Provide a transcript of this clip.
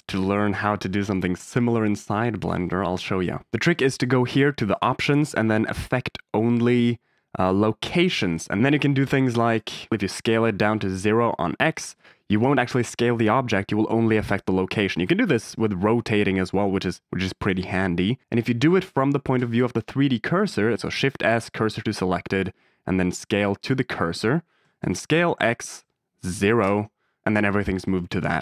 to learn how to do something similar inside Blender, I'll show you. The trick is to go here to the options and then effect only locations. And then you can do things like, if you scale it down to 0 on X, you won't actually scale the object, you will only affect the location. You can do this with rotating as well, which is pretty handy. And if you do it from the point of view of the 3D cursor, so Shift S, cursor to selected, and then scale to the cursor, and scale X 0, and then everything's moved to that.